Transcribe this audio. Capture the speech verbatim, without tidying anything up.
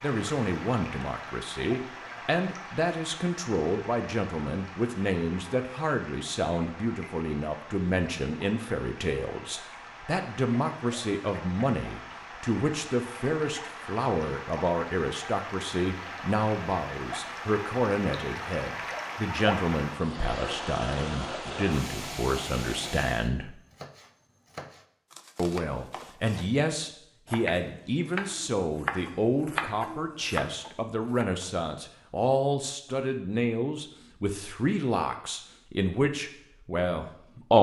There is only one democracy, and that is controlled by gentlemen with names that hardly sound beautiful enough to mention in fairy tales. That democracy of money, to which the fairest flower of our aristocracy now bows her coroneted head. The gentleman from Palestine didn't, of course, understand. Oh well, and yes, he had even sold the old copper chest of the Renaissance, all studded nails with three locks, in which, well,